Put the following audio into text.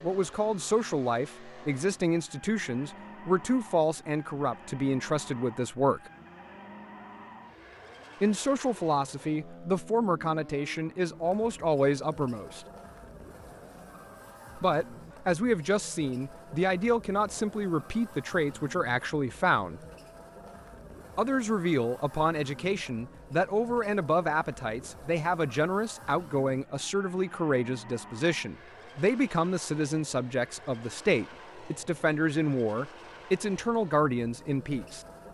What was called social life, existing institutions, were too false and corrupt to be entrusted with this work. In social philosophy, the former connotation is almost always uppermost. But, as we have just seen, the ideal cannot simply repeat the traits which are actually found. Others reveal, upon education, that over and above appetites, they have a generous, outgoing, assertively courageous disposition. They become the citizen subjects of the state, its defenders in war, its internal guardians in peace.